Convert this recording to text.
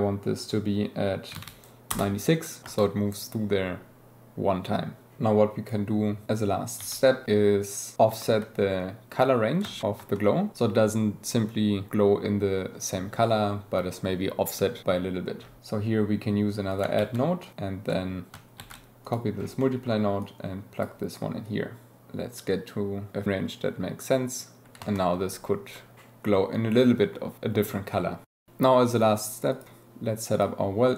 I want this to be at 96, so it moves through there one time. Now what we can do as a last step is offset the color range of the glow, so it doesn't simply glow in the same color, but is maybe offset by a little bit. So here we can use another add node and then copy this multiply node and plug this one in here. Let's get to a range that makes sense. And now this could glow in a little bit of a different color. Now as a last step, let's set up our world